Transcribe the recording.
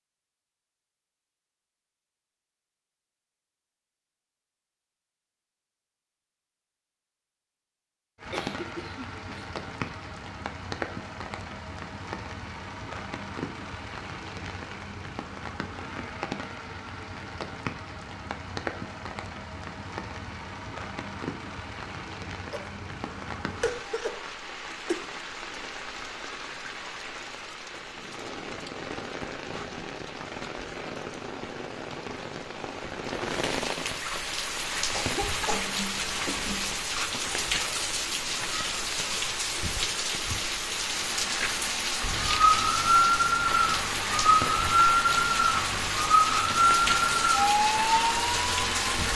(no speech)